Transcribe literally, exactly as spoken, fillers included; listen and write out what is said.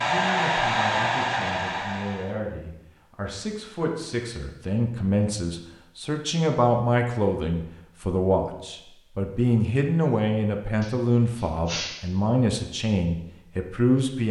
Familiarity. Our six-foot sixer then commences searching about my clothing for the watch, but being hidden away in a pantaloon fob and minus a chain, it proves beyond